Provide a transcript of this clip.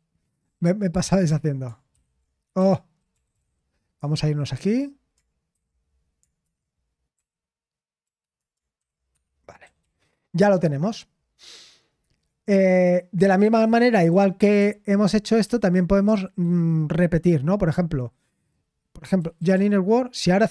Me he pasado deshaciendo. Oh. Vamos a irnos aquí. Vale. Ya lo tenemos. De la misma manera, igual que hemos hecho esto, también podemos repetir, ¿no? Por ejemplo, ya en Inner World, si ahora